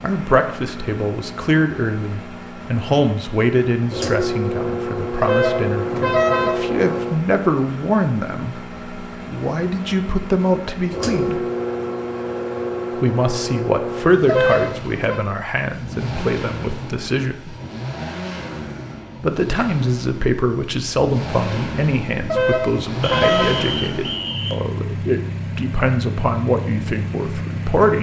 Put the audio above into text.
Our breakfast table was cleared early, and Holmes waited in his dressing gown for the promised interview. "If you have never worn them, why did you put them out to be cleaned?" "We must see what further cards we have in our hands and play them with decision." "But the Times is a paper which is seldom found in any hands but those of the highly educated." "It depends upon what you think worth reporting.